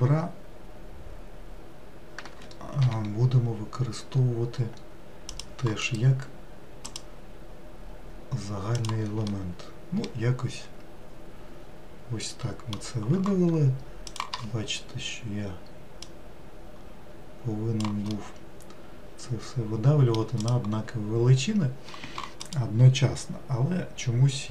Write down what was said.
будемо використовувати теж як загальний елемент. Ну, якось ось так ми це видалили. Бачите, що я повинен був це все видавлювати на однакові величини одночасно, але чомусь